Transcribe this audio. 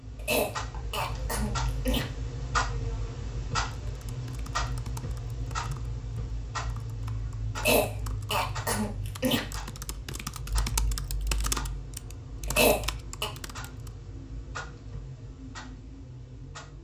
(no speech)